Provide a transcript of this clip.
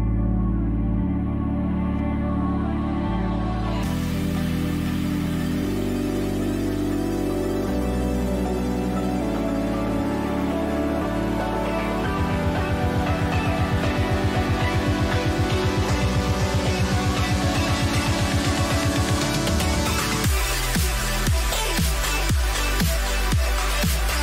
(no speech)